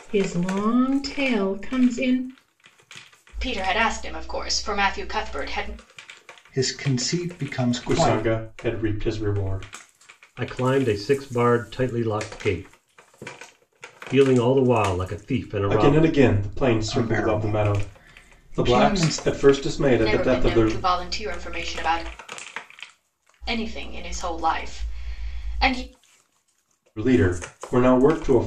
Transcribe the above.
His long tail comes in. Peter had asked him, of course, for Matthew Cuthbert had... His conceit becomes quiet. Usanga had reaped his reward. I climbed a 6-barred, tightly locked gate, feeling all the while like a thief and a robber. Again and again, the planes circled above the meadow. The blacks, at first dismayed at the death of their... to volunteer information about anything in his whole life. And leader, were now worked to a